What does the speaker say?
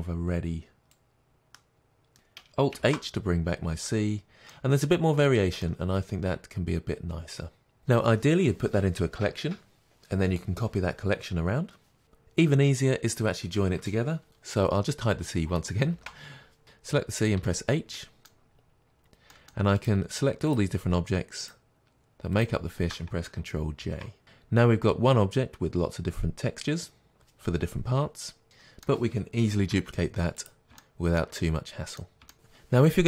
ready. Alt-H to bring back my C, and there's a bit more variation, and I think that can be a bit nicer. Now ideally you'd put that into a collection, and then you can copy that collection around. Even easier is to actually join it together, so I'll just hide the C once again. Select the C and press H, and I can select all these different objects that make up the fish and press Ctrl J. Now we've got one object with lots of different textures for the different parts, but we can easily duplicate that without too much hassle. Now if you're